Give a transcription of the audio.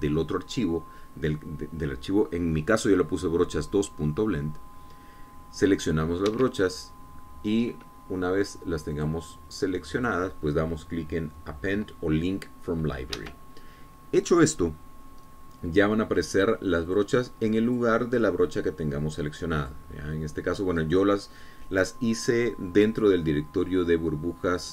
del otro archivo, del archivo, en mi caso yo le puse brochas2.blend. Seleccionamos las brochas y una vez las tengamos seleccionadas, pues damos clic en Append o Link from Library. Hecho esto, ya van a aparecer las brochas en el lugar de la brocha que tengamos seleccionada. ¿Ya? En este caso, bueno, yo las hice dentro del directorio de burbujas